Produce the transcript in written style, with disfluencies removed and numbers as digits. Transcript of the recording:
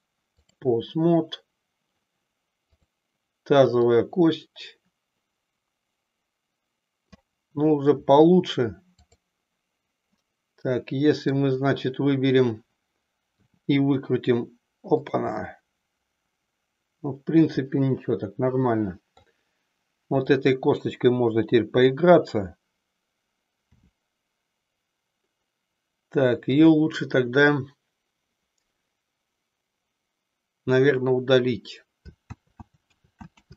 Постмод. Тазовая кость. Ну, уже получше. Так, если мы, значит, выберем и выкрутим. Опа-на. Ну, в принципе, ничего, так нормально. Вот этой косточкой можно теперь поиграться. Так, ее лучше тогда, наверное, удалить.